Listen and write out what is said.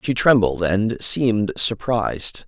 She trembled and seemed surprised.